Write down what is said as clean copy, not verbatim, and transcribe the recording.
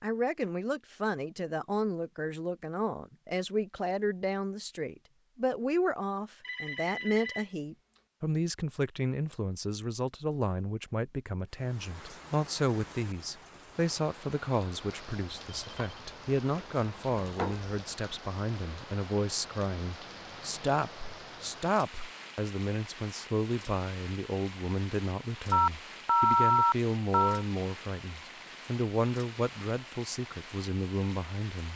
I reckon we looked funny to the onlookers looking on, as we clattered down the street. But we were off, and that meant a heap. From these conflicting influences resulted a line which might become a tangent. Not so with these. They sought for the cause which produced this effect. He had not gone far when he heard steps behind him, and a voice crying, "Stop! Stop!" As the minutes went slowly by and the old woman did not return, he began to feel more and more frightened, and to wonder what dreadful secret was in the room behind him.